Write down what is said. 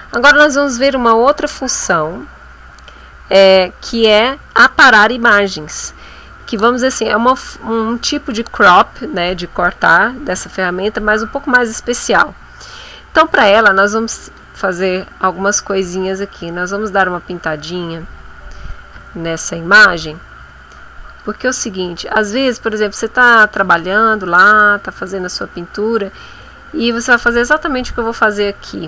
Agora nós vamos ver uma outra função, que é aparar imagens. Que vamos dizer assim, é um tipo de crop, né, de cortar dessa ferramenta, mas um pouco mais especial. Então, para ela, nós vamos fazer algumas coisinhas aqui. Nós vamos dar uma pintadinha nessa imagem, porque é o seguinte, às vezes, por exemplo, você está trabalhando lá, está fazendo a sua pintura, e você vai fazer exatamente o que eu vou fazer aqui.